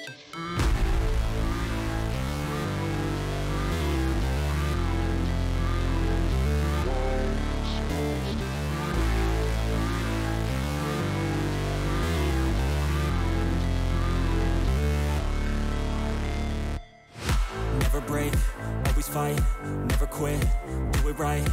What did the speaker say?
Never break, always fight, never quit, do it right.